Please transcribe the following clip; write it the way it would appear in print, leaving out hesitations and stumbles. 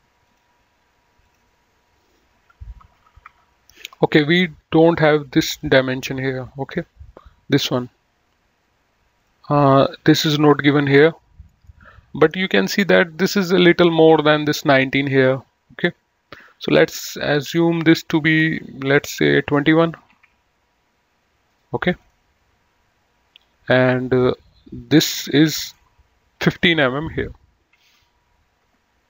Okay, we don't have this dimension here. Okay, this one, this is not given here, but you can see that this is a little more than this 19 here. Okay, so let's assume this to be, let's say 21. Okay, and this is 15 mm here.